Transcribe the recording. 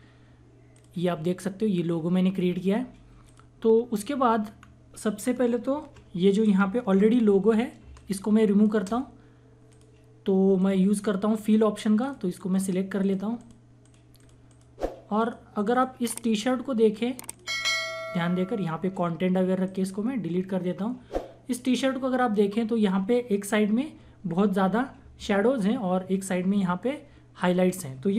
ये आप देख सकते हो, ये लोगो मैंने क्रिएट किया है। तो उसके बाद सबसे पहले तो ये जो यहाँ पे ऑलरेडी लोगो है इसको मैं रिमूव करता हूँ। तो मैं यूज़ करता हूँ फिल ऑप्शन का, तो इसको मैं सिलेक्ट कर लेता हूँ। और अगर आप इस टी शर्ट को देखें ध्यान देकर, यहाँ पे कंटेंट अवेयर रख के इसको मैं डिलीट कर देता हूँ। इस टी शर्ट को अगर आप देखें तो यहाँ पे एक साइड में बहुत ज़्यादा शेडोज़ हैं और एक साइड में यहाँ पे हाइलाइट्स हैं। तो